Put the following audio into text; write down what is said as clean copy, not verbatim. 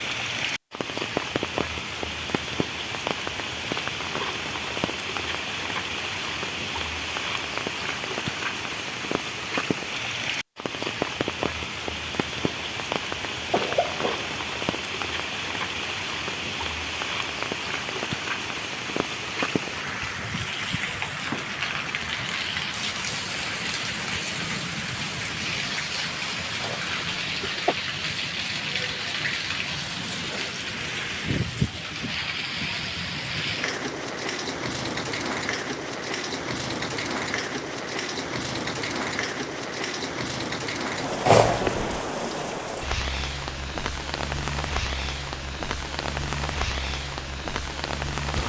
(no speech)